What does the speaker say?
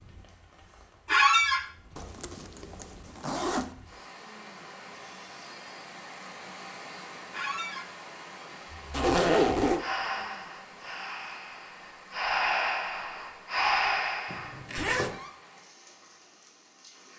(no speech)